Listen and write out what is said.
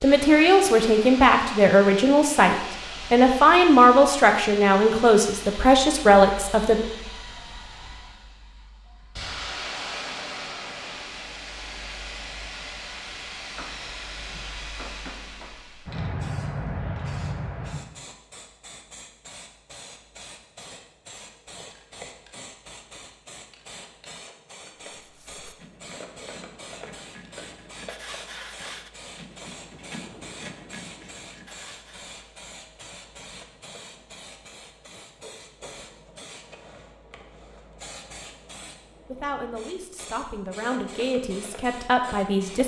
The materials were taken back to their original site, and a fine marble structure now encloses the precious relics of the without in the least stopping the round of gaieties kept up by these